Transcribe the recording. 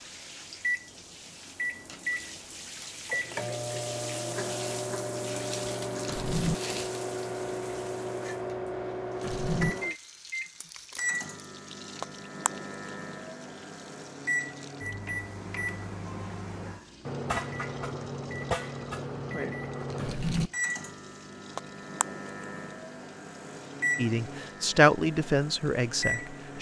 Eating stoutly defends her egg sac.